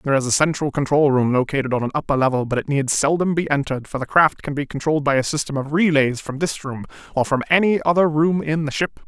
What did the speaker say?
There is a central control room located on an upper level, but it needs seldom be entered, for the craft can be controlled by a system of relays from this room, or from any other room in the ship.